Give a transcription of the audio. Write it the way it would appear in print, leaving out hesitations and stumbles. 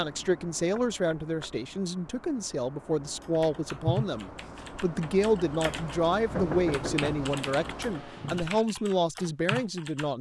Panic-stricken sailors ran to their stations and took in sail before the squall was upon them. But the gale did not drive the waves in any one direction, and the helmsman lost his bearings and did not